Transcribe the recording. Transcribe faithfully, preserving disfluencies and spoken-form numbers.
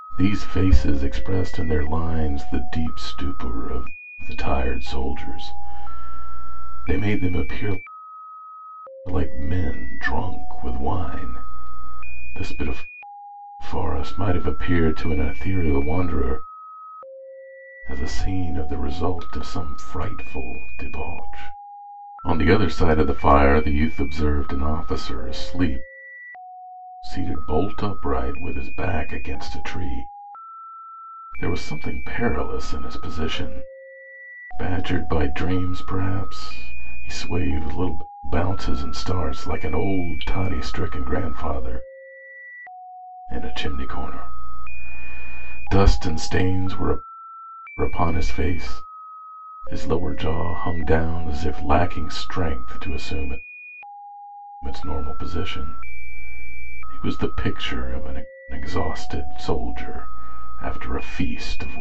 These faces expressed in their lines the deep stupor of the tired soldiers. They made them appear like men drunk with wine. This bit of forest might have appeared to an ethereal wanderer as a scene of the result of some frightful debauch. On the other side of the fire the youth observed an officer asleep, seated bolt upright with his back against a tree. There was something perilous in his position. Badgered by dreams, perhaps, he swayed with little bounces and starts like an old, toddy-stricken grandfather in a chimney corner. Dust and stains were upon his face. His lower jaw hung down as if lacking strength to assume its normal position. He was the picture of an exhausted soldier after a feast of